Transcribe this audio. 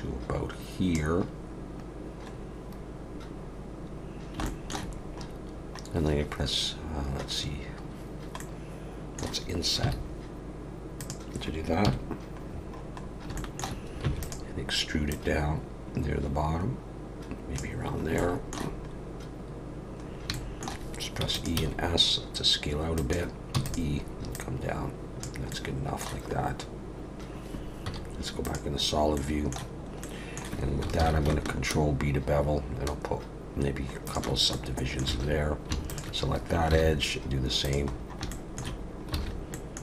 to about here. And then I press, let's see, let's inset to do that. And extrude it down near the bottom, maybe around there. Just press E and S to scale out a bit. E, and come down. That's good enough like that. Let's go back into solid view. And with that, I'm going to Control B to bevel, and I'll put maybe a couple of subdivisions in there. Select that edge, do the same.